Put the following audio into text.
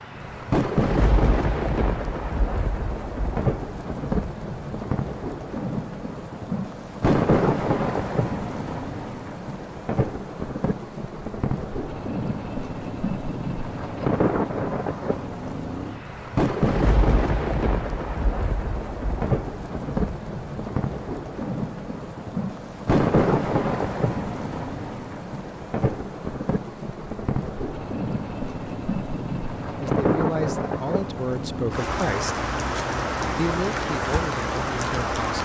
Because they realize that all its words spoke of Christ. They lived the order of the entire cosmos.